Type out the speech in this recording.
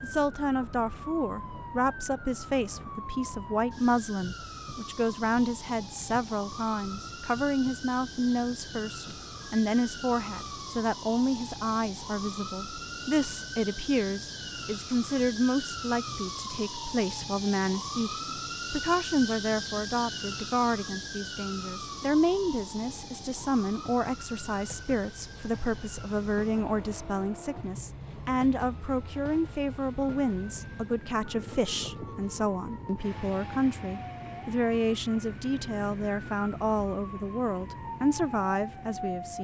The Sultan of Darfur wraps up his face with a piece of white muslin, which goes round his head several times, covering his mouth and nose first, and then his forehead, so that only his eyes are visible. This, it appears, is considered most likely to take place while the man is speaking. Precautions are therefore adopted to guard against these dangers. Their main business is to summon or exorcise spirits for the purpose of averting or dispelling sickness, and of procuring favourable winds, a good catch of fish, and so on, in people or country. With variations of detail they are found all over the world, and survive, as we have seen,